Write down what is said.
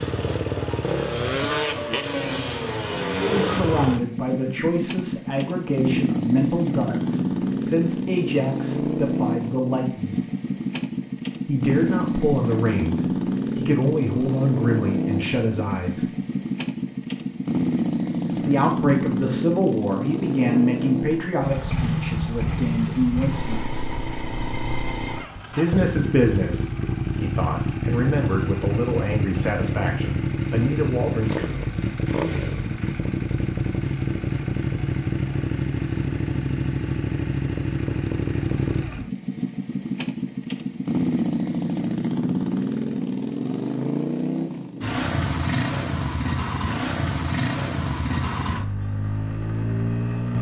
Surrounded by the choicest aggregation of mental darts since Ajax defied the lightning. He dared not pull on the reins. He could only hold on grimly and shut his eyes. At the outbreak of the Civil War, he began making patriotic speeches with damned enlistments. Business is business, he thought, and remembered with a little angry satisfaction Anita Waldron's